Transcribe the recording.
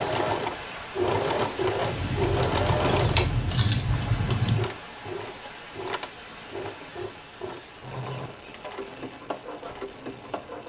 (no speech)